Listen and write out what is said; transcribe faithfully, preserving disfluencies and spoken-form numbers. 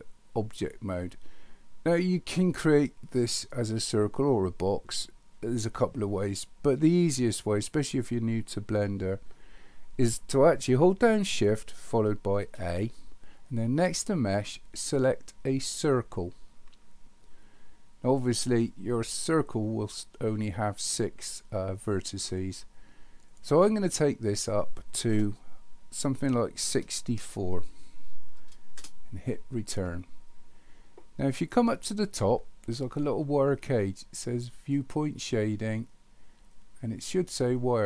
object mode. Now you can create this as a circle or a box. There's a couple of ways, but the easiest way, especially if you're new to Blender, is to actually hold down Shift followed by A, and then next to mesh select a circle. Now obviously your circle will only have six uh, vertices, so I'm going to take this up to something like sixty-four and hit return. Now if you come up to the top, there's like a little wire cage. It says viewpoint shading, and it should say wire